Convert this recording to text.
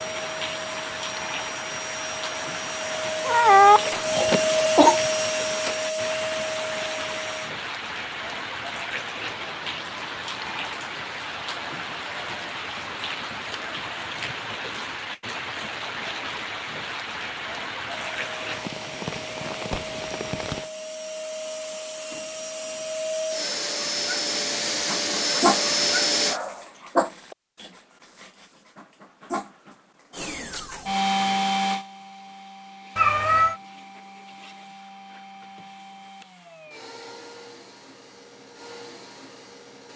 (no speech)